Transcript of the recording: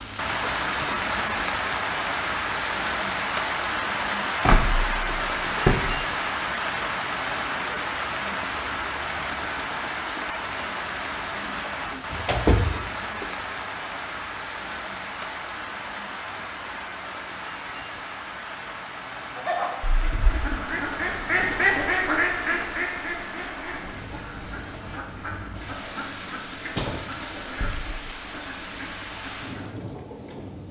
(no speech)